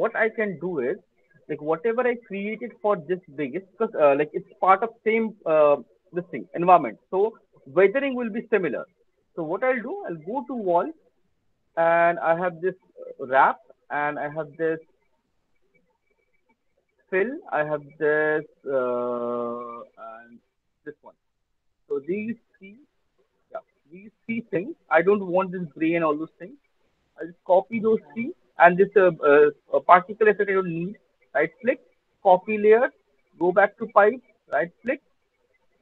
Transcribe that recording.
what I can do is, like, whatever I created for this biggest, because like it's part of same this thing environment, so weathering will be similar. So what I'll do, I'll go to wall, and I have this wrap, and I have this fill, I have this and this one. So these three things, I don't want this gray and all those things. I'll just copy those three, and this particle effect I don't need. Right click, copy layer, go back to pipe, right click,